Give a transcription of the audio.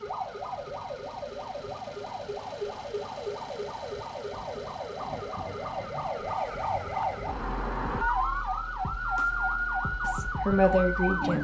Her mother agreed gently.